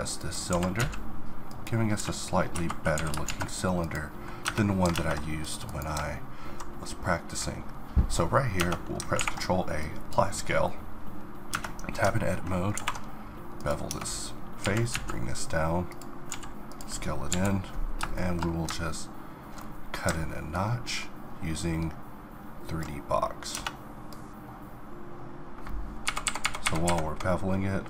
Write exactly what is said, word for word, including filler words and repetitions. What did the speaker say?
That's this cylinder, giving us a slightly better looking cylinder than the one that I used when I was practicing. So right here, we'll press Control A, apply scale, tap in edit mode, bevel this face, bring this down, scale it in, and we will just cut in a notch using three D Box. So while we're beveling it,